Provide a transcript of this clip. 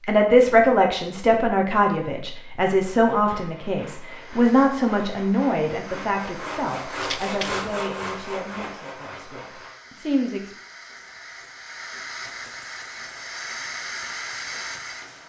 And at this recollection Stepan Arkadyevitch, as is so often the case, was not so much annoyed at the fact itself as at the way in which he had met his rescue. It seems